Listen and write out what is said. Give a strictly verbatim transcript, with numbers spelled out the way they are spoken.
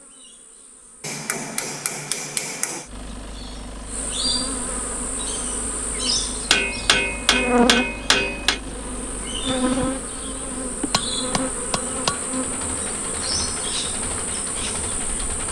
(no speech)